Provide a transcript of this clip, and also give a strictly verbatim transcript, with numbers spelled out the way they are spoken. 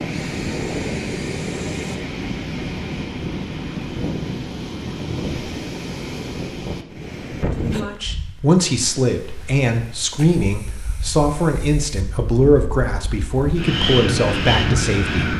Once he slipped and, screaming, saw for an instant a blur of grass before he could pull himself back to safety.